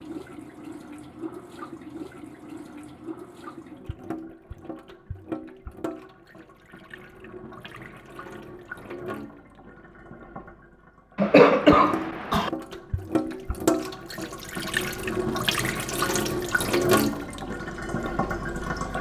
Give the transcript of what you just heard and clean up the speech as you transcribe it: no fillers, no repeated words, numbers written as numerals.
(no speech)